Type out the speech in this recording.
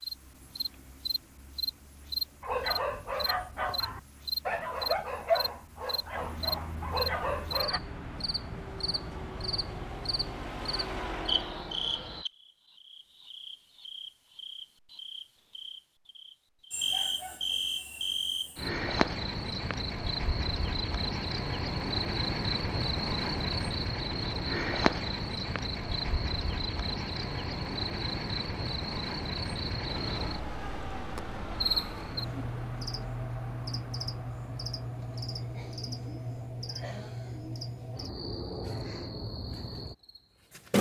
(no speech)